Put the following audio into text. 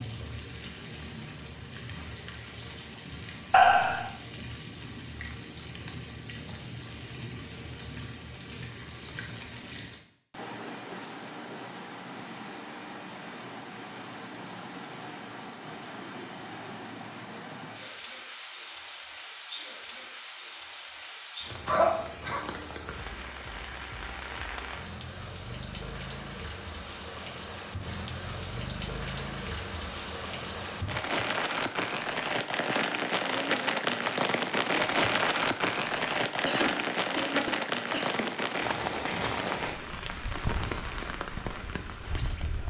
(no speech)